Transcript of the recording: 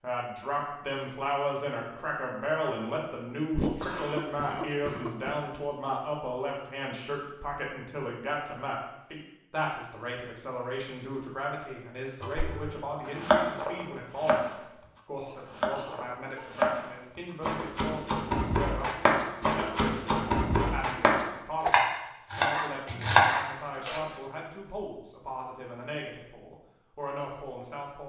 Drop them flowers in a Cracker Barrel and let the news trickle in my ears and down toward my upper left-hand shirt pocket until it got to my feet. That is the rate of acceleration due to gravity, and is the rate at which a body increases speed when it falls. Of course, the force of magnetic attraction is inversely proportional to the square of altitude, except for the atoms and particles. And also that each magnetized particle had two poles, a positive and a negative pole, or a north pole and a south pole.